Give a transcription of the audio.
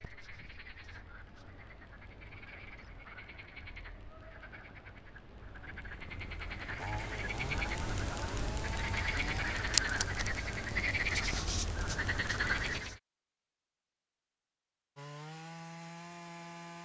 (no speech)